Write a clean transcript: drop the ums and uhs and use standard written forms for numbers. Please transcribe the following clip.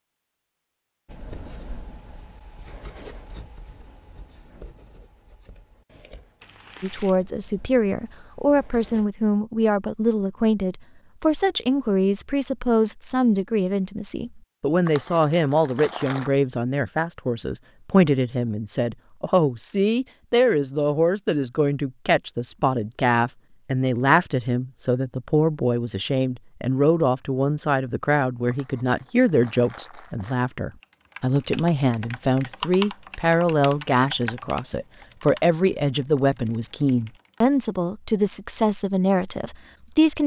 Towards a superior, or a person with whom we are but little acquainted, for such inquiries presuppose some degree of intimacy. But when they saw him, all the rich young braves on their fast horses pointed at him and said, "Oh, see, there is the horse that is going to catch the spotted calf." And they laughed at him so that the poor boy was ashamed, and rode off to one side of the crowd where he could not hear their jokes and laughter. I looked at my hand and found 3 parallel gashes across it, for every edge of the weapon was keen. Indispensable to the success of a narrative, these